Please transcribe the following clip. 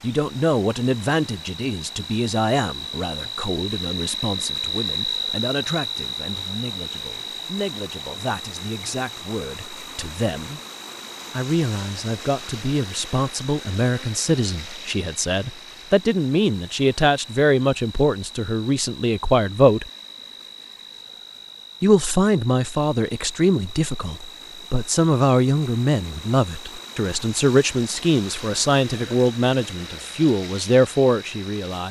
You don't know what an advantage it is to be as I am, rather cold and unresponsive to women, and unattractive and negligible. Negligible, that is the exact word. To them. I realize I've got to be a responsible American citizen, she had said. That didn't mean that she attached very much importance to her recently acquired vote. You will find my father extremely difficult, but some of our younger men would love it. And Sir Richmond's schemes for a scientific world management of fuel was therefore, she realized,